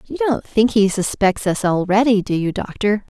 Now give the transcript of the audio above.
You don't think he suspects us already, do you, Doctor?